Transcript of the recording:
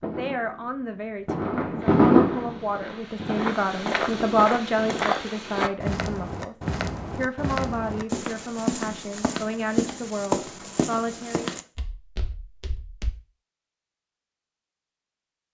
They are on the very top. It's a hollow pool of water with a sandy bottom, with a blob of jelly stuck to the side and some mussels. Pure from all body, pure from all passion, going out into the world, solitary.